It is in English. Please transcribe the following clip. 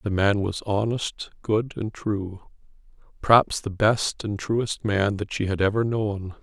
The man was honest, good, and true, perhaps the best and truest man that she had ever known.